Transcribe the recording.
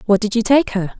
What did you take her?